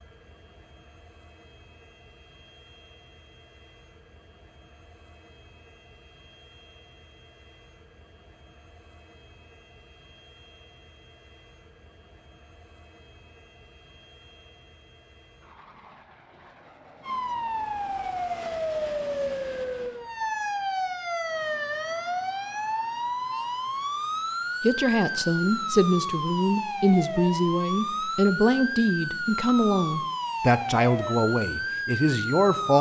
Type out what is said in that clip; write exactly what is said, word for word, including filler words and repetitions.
"Get your hat, son," said Mister Room, in his breezy way, "and a blank deed, and come along." "That child go away. It is your fault.